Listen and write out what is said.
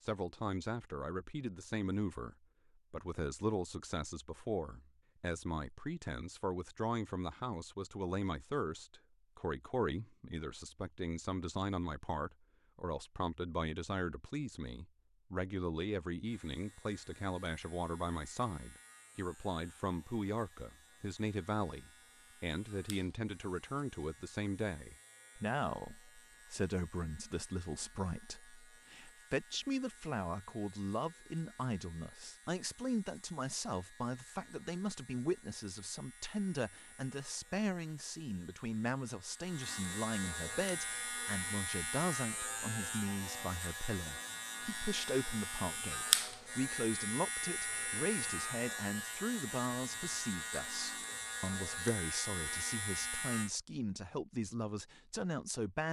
Several times after, I repeated the same maneuver, but with as little success as before. As my pretense for withdrawing from the house was to allay my thirst, Korikori, either suspecting some design on my part, or else prompted by a desire to please me, regularly every evening placed a calabash of water by my side. He replied from Puiarka, his native valley, and that he intended to return to it the same day. "Now," said Oberon to this little sprite, "fetch me the flower called Love in Idleness." I explained that to myself by the fact that they must have been witnesses of some tender and despairing scene between Mademoiselle Stangerson lying in her bed and Monsieur Darzac on his knees by her pillow. He pushed open the park gate, reclosed and locked it, raised his head, and through the bars perceived us. One was very sorry to see his kind scheme to help these lovers turn out so bad.